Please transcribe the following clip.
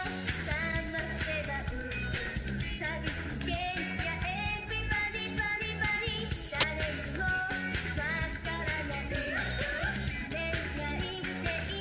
(no speech)